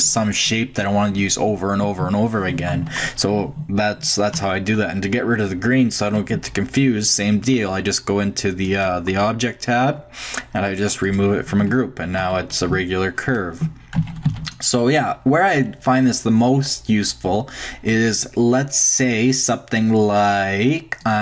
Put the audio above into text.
some shape that I want to use over and over and over again. So that's how I do that. And to get rid of the green so I don't get confused, same deal. I just go into the object tab and I just remove it from a group, and now it's a regular curve. So yeah, where I find this the most useful is, let's say something like